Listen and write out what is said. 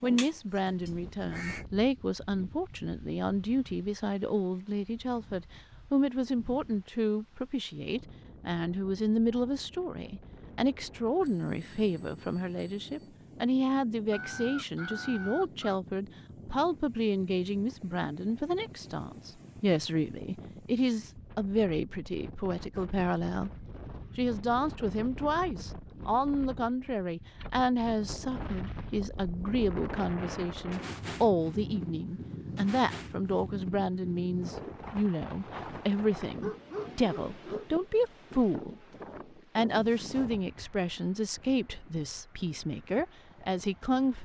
When Miss Brandon returned, Lake was unfortunately on duty beside old Lady Chelford, whom it was important to propitiate, and who was in the middle of a story, an extraordinary favour from her ladyship, and he had the vexation to see Lord Chelford palpably engaging Miss Brandon for the next dance. Yes, really, it is a very pretty poetical parallel. She has danced with him twice, on the contrary, and has suffered his agreeable conversation all the evening. And that, from Dorcas Brandon, means, you know, everything. Devil, don't be a fool. And other soothing expressions escaped this peacemaker, as he clung